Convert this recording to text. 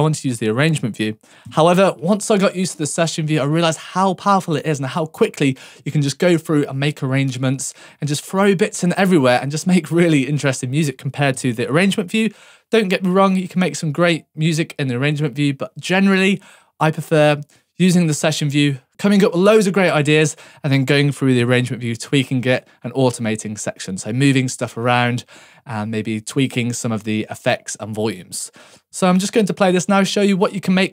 I want to use the arrangement view. However, once I got used to the session view, I realized how powerful it is and how quickly you can just go through and make arrangements and just throw bits in everywhere and just make really interesting music compared to the arrangement view. Don't get me wrong, you can make some great music in the arrangement view, but generally I prefer using the session view, coming up with loads of great ideas, and then going through the arrangement view, tweaking it and automating sections. So moving stuff around and maybe tweaking some of the effects and volumes. So I'm just going to play this now, show you what you can make